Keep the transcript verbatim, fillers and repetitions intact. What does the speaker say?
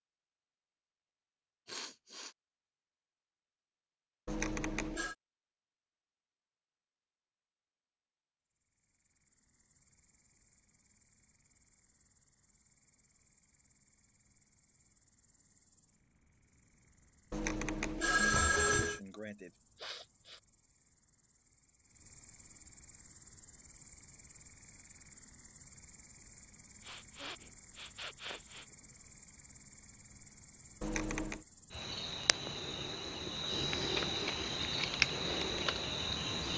Permission granted.